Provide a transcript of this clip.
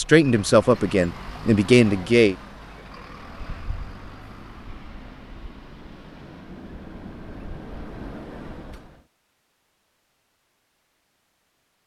straightened himself up again, and began to gape.